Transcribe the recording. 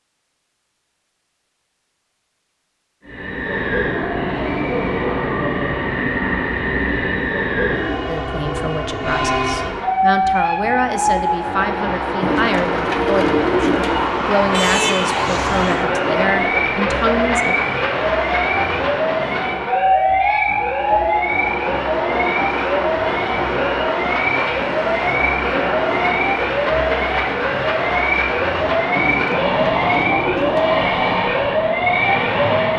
The plain from which it rises. Mount Tarawera is said to be 500 feet higher than the floor of the ocean. Glowing masses were thrown up into the air, and tongues of